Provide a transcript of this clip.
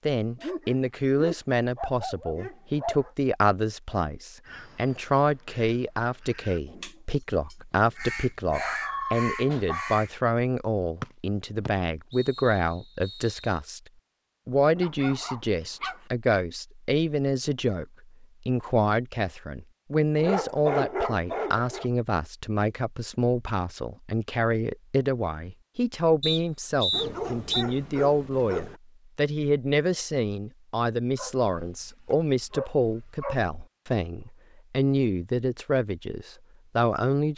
Then, in the coolest manner possible, he took the other's place, and tried key after key, picklock after picklock, and ended by throwing all into the bag with a growl of disgust. "Why did you suggest a ghost, even as a joke?" inquired Catherine. "When there's all that plate asking of us to make up a small parcel and carry it away." "He told me himself," continued the old lawyer, "that he had never seen either Miss Lawrence or Mr. Paul Capel Fang, and knew that its ravages, though only